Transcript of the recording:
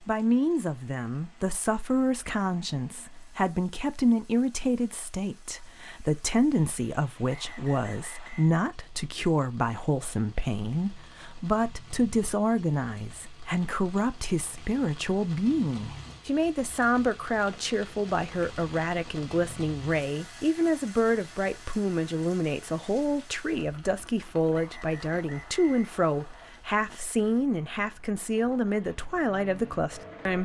By means of them, the sufferer's conscience had been kept in an irritated state, the tendency of which was not to cure by wholesome pain, but to disorganize and corrupt his spiritual being. She made the somber crowd cheerful by her erratic and glistening ray, even as a bird of bright plumage illuminates a whole tree of dusky foliage by darting to and fro, half seen and half concealed amid the twilight of the cluster.